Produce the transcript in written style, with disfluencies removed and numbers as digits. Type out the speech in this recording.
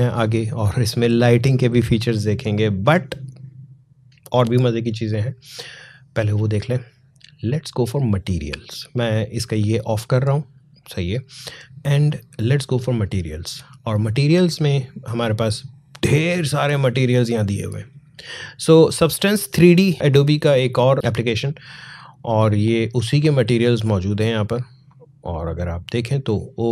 आगे, और इसमें लाइटिंग के भी फीचर्स देखेंगे, बट और भी मज़े की चीज़ें हैं, पहले वो देख लें। Let's go for materials. मैं इसका ये ऑफ़ कर रहा हूँ, सही है, and let's go for materials. और मटेरियल्स में हमारे पास ढेर सारे मटेरियल्स यहाँ दिए हुए हैं। सो सबस्टेंस 3D एडोबी का एक और एप्लीकेशन, और ये उसी के मटेरियल्स मौजूद हैं यहाँ पर। और अगर आप देखें तो